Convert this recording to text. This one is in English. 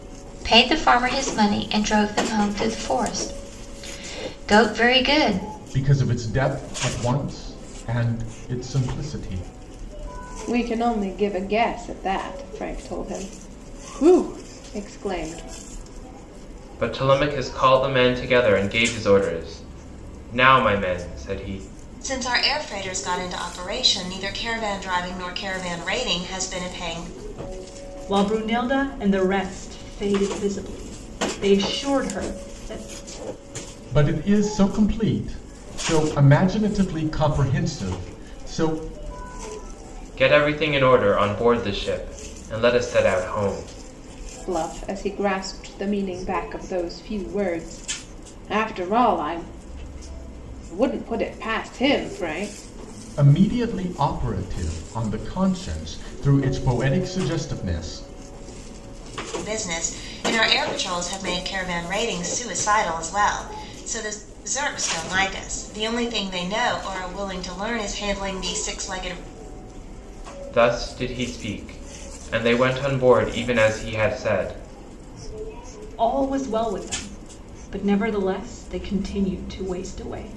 paid the farmer his money, and drove them home through the forest. Goat very good. Because of its depth at once and its simplicity. We can only give a guess at that, Frank told him. Whew! Exclaimed. But Telemachus called the men together and gave his orders. Now, my men, said he. Since our air freighters got into operation, neither caravan driving nor caravan raiding has been a pain. While Brunilda and the rest faded visibly, they assured her that... But it is so complete, so imaginatively comprehensive, so... Get everything in order on board the ship, and let us set out home. Bluff, as he grasped the meaning back of those few words. After all, I wouldn't put it past him, Frank. Immediately operative on the conscience through its poetic suggestiveness. Business, and our air patrols have made caravan raiding suicidal as well, so the Zerks don't like us. The only thing they know or are willing to learn is handling these six-legged... Thus did he speak, and they went on board even as he had said. All was well with them, but nevertheless they continued to waste away.